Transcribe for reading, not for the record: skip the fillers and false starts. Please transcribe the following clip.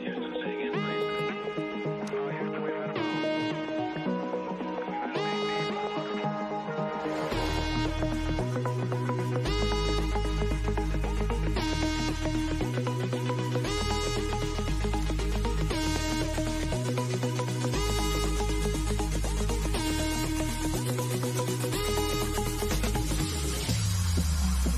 (no speech)